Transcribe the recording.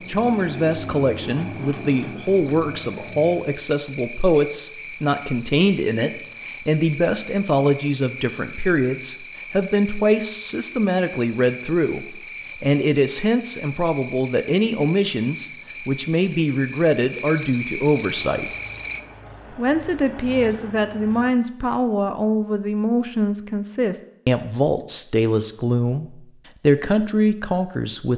Chalmers' vast collection, with the whole works of all accessible poets not contained in it, and the best anthologies of different periods, have been twice systematically read through, and it is hence improbable that any omissions which may be regretted are due to oversight. Whence it appears that the mind's power over the emotions consists, Amp vaults Daedalus' gloom, their country conquers with